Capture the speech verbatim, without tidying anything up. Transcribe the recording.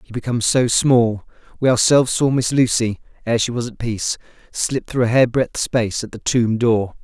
He becomes so small. We ourselves saw Miss Lucy, ere she was at peace, slip through a hairbreadth space at the tomb door.